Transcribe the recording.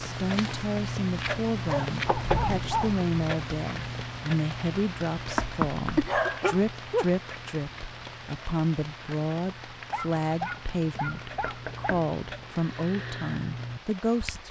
stone terrace in the foreground catch the rain all day, and the heavy drops fall, drip, drip, drip, upon the broad flagged pavement, called, from old time, the Ghost's